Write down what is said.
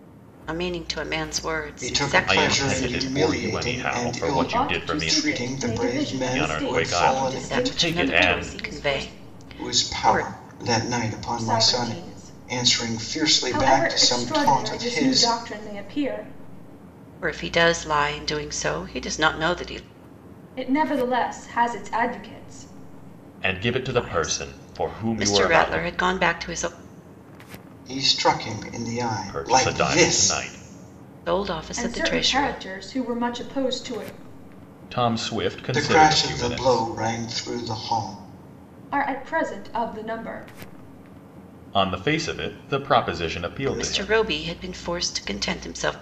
A meaning to a man's words. He took pleasure in humiliating and ill-treating the brave men who had fallen into take it and convey. It was power that night upon my son, answering fiercely back to some taunt of his. Or if he does lie in doing so, he does not know that he... It nevertheless has its advocates. And give it to the person for whom you are about. Mr. Rattler had gone back to his... He struck him in the eye, like this. Tonight. The old office at the Treasury. Characters who were much opposed to it. Tom Swift considered the crash of the blow rang through the hall. Are at present of the number. On the face of it, the proposition appealed to him. Mr. Roby had been forced to content himself.